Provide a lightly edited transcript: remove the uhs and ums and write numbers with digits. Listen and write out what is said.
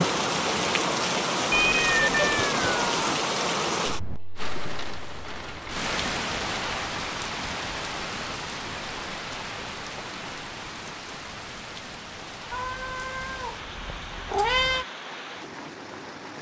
(no speech)